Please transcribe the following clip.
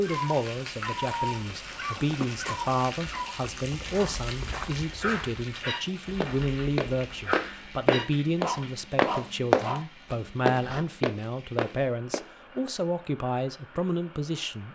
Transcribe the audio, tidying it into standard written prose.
code of morals of the Japanese. Obedience to father, husband, or son is exalted into a chiefly womanly virtue, but the obedience and respect of children, both male and female, to their parents also occupies a prominent position